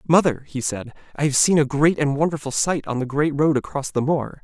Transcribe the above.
"Mother," he said, "I have seen a great and wonderful sight on the great road across the moor."